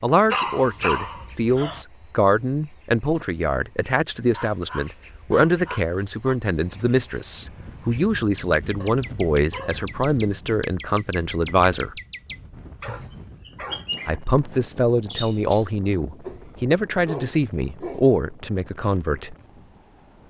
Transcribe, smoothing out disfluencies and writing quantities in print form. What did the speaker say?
A large orchard, fields, garden, and poultry yard attached to the establishment were under the care and superintendence of the mistress, who usually selected one of the boys as her prime minister and confidential advisor. I pumped this fellow to tell me all he knew. He never tried to deceive me, or to make a convert.